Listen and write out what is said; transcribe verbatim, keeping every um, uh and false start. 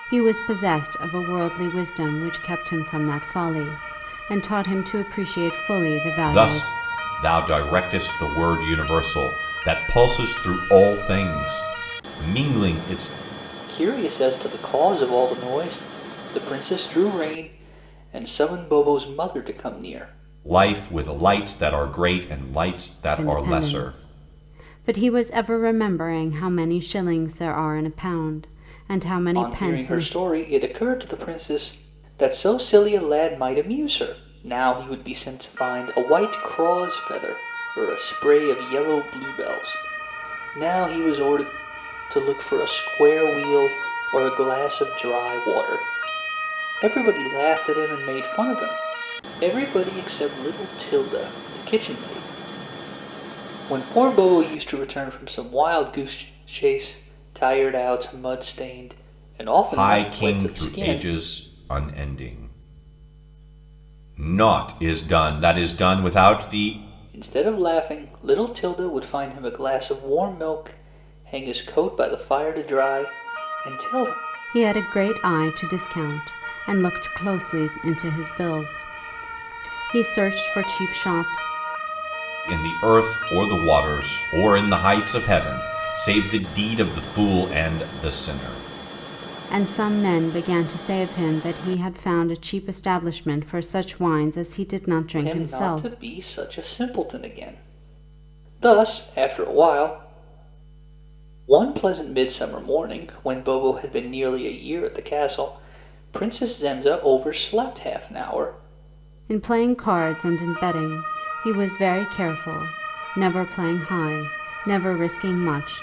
He was possessed of a worldly wisdom which kept him from that folly, and taught him to appreciate fully the value. Thus thou directest the word universal that pulses through all things, mingling its... Curious as to the cause of all the noise, the princess drew rein and summoned Bobo's mother to come near. Life with lights that are great and lights that are lesser. But he was ever remembering how many shillings there are in a pound, and how many On pence... On hearing her story, it occurred to the princess that so silly a lad might amuse her. Now he would be sent to find a white craw's feather, or a spray of yellow bluebells. Now he was ordered to look for a square wheel or a glass of dry water. Everybody laughed at him and made fun of him. Everybody except little Tilda, the kitchen maid. When poor Bobo used to return from some wild goose chase, tired out, mud-stained, and often High King through skin, ages unending. Naught is done that is done without thee. Instead of laughing, little Tilda would find him a glass of warm milk, hang his coat by the fire to dry, and tell him he had a great eye to discount, and looked closely into his bills. He searched for cheap shops. In the earth or the waters, or in the heights of heaven, save the deed of the fool and the sinner. And some men began to say of him that he had found a cheap establishment for such wines as he did not drink him himself. Not to be such a simpleton again. Thus, after a while, one pleasant midsummer morning, when Bobo had been nearly a year at the castle, Princess Zenza overslept half an hour. In playing cards and in betting, he was very careful, never playing high, never risking much,